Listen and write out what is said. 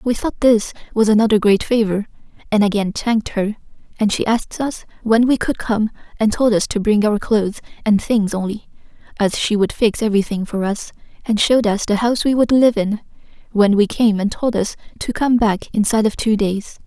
We thought this was another great favor, and again thanked her, and she asked us when we could come and told us to bring our clothes and things only, as she would fix everything for us, and showed us the house we would live in, when we came and told us to come back inside of 2 days.